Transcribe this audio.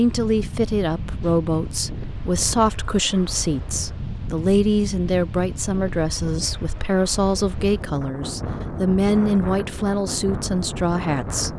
Daintily fitted up rowboats with soft cushioned seats, the ladies in their bright summer dresses with parasols of gay colors, the men in white flannel suits and straw hats.